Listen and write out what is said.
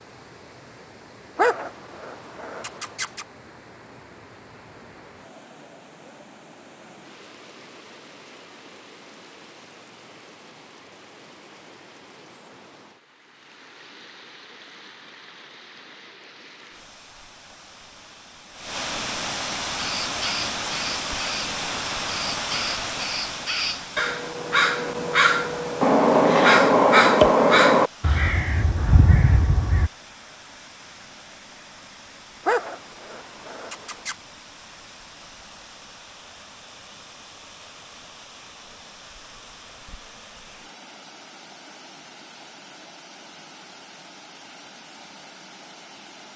(no speech)